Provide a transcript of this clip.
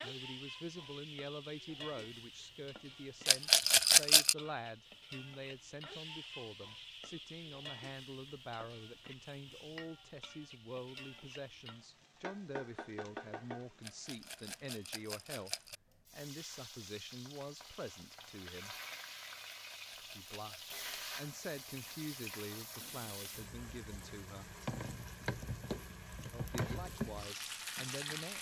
Nobody was visible in the elevated road which skirted the ascent, save the lad whom they had sent on before them, sitting on the handle of the barrow that contained all Tessie's worldly possessions. John Durbeyfield had more conceit than energy or health, and this supposition was pleasant to him. She blushed, and said confusedly that the flowers had been given to her. Of did likewise, and then the next.